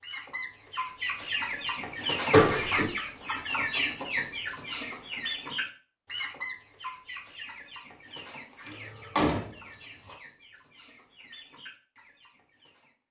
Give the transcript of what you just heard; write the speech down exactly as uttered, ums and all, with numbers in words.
(no speech)